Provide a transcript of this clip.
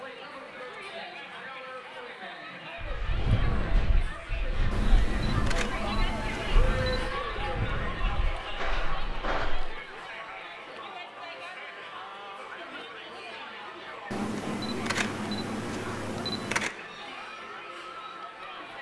(no speech)